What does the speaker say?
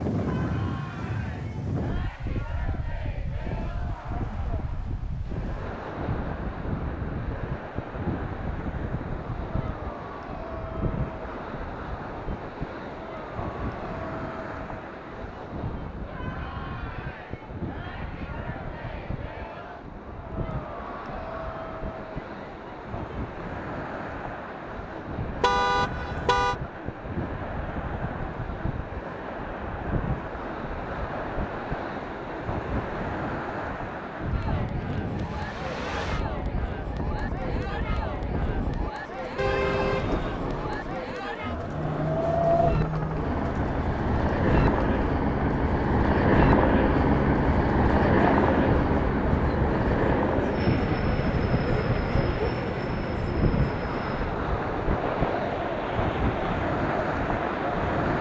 (no speech)